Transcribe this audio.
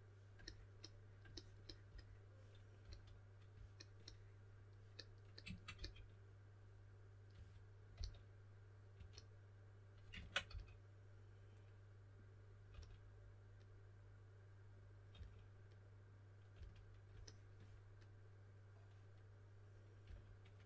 (no speech)